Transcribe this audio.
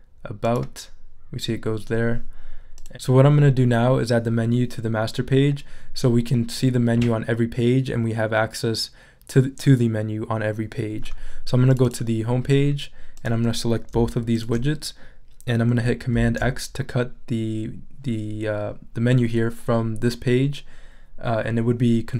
about, we see it goes there. So what I'm going to do now is add the menu to the master page so we can see the menu on every page and we have access to the menu on every page. So I'm going to go to the home page and I'm going to select both of these widgets and I'm going to hit Command X to cut the menu here from this page, and it would be